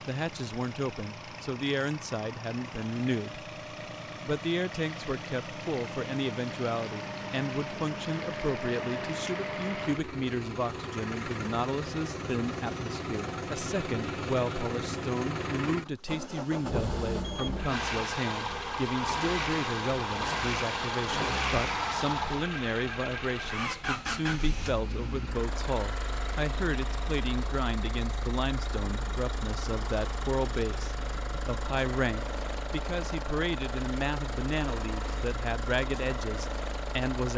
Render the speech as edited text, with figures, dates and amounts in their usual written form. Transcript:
The hatches weren't open, so the air inside hadn't been renewed. But the air tanks were kept full for any eventuality, and would function appropriately to shoot a few cubic meters of oxygen into the Nautilus's thin atmosphere. A second, well-polished stone removed a tasty ringdove leg from Conseil's hand, giving still greater relevance to his observation. But some preliminary vibrations could soon be felt over the boat's hull. I heard its plating grind against the limestone roughness of that coral base, of high rank, because he paraded in a mat of banana leaves that had ragged edges, and was